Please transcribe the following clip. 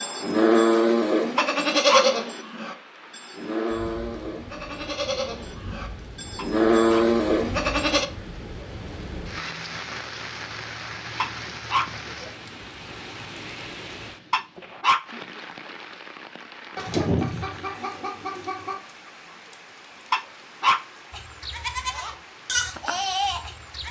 (no speech)